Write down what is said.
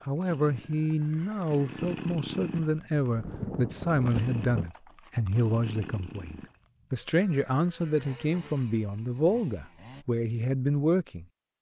However, he now felt more certain than ever that Simon had done it, and he lodged a complaint. The stranger answered that he came from beyond the Volga, where he had been working.